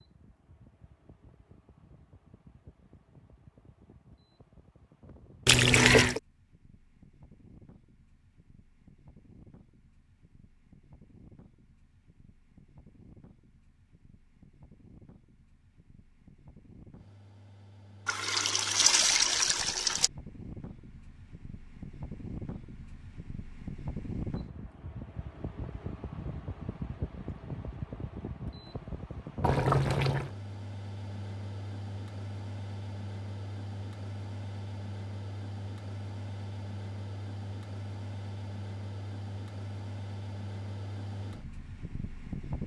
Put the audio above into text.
(no speech)